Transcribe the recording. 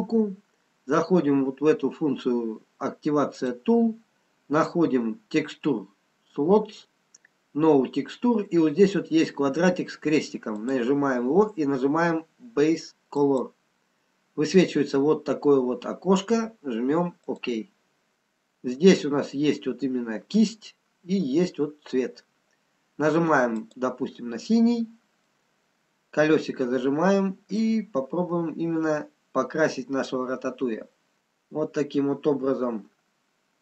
Заходим вот в эту функцию активация Tool. Находим текстур Slots. No текстур. И вот здесь вот есть квадратик с крестиком. Нажимаем его и нажимаем Base Color. Высвечивается вот такое вот окошко. Жмем ОК. Здесь у нас есть вот именно кисть и есть вот цвет. Нажимаем, допустим, на синий. Колесико зажимаем и попробуем именно покрасить нашего рататуя. Вот таким вот образом